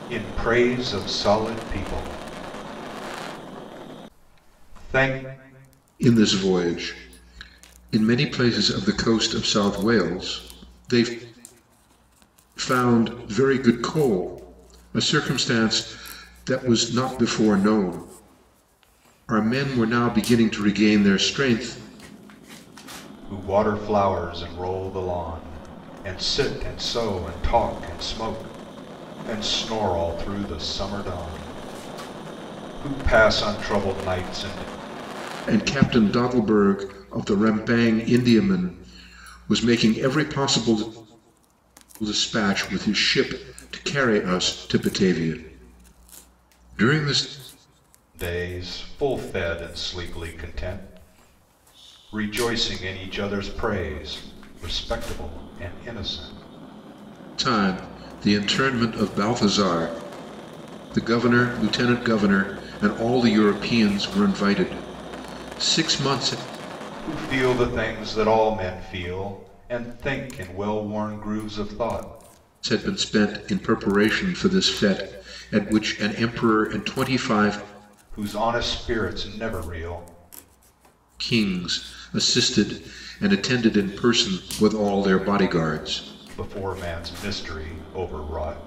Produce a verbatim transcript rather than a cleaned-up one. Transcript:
in praise of solid people. Thank in this voyage, in many places of the coast of South Wales, they've found very good coal, a circumstance that was not before known. Our men were now beginning to regain their strength, who water flowers and roll the lawn, and sit and sew and talk and smoke, and snore all through the summer dawn, who pass untroubled nights and and Captain Daggelberg of the Rembang Indiaman was making every possible dispatch with his ship to carry us to Batavia. During this days, full fed and sleepily content, rejoicing in each other's praise, respectable and innocent. Time, the internment of Balthazar, the governor, lieutenant governor, and all the Europeans were invited. Six months who feel the things that all men feel, and think in well-worn grooves of thought, had been spent in preparation for this fete, at which an emperor and twenty-five, whose honest spirits never reel, kings assisted and attended in person with all their bodyguards. Before man's mystery overwrought.